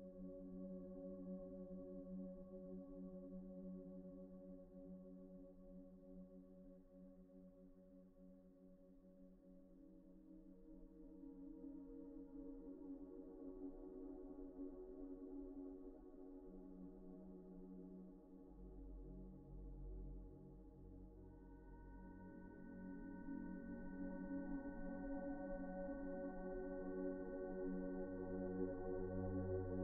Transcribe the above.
(no speech)